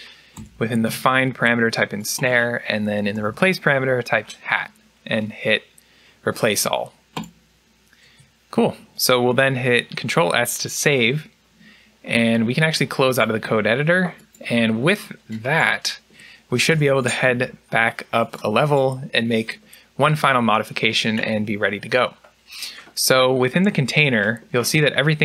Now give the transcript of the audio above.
Within the find parameter, type in snare, and then in the replace parameter, type hat and hit replace all. Cool. So we'll then hit Control S to save, and we can actually close out of the code editor. And with that, we should be able to head back up a level and make one final modification and be ready to go. So within the container, you'll see that everything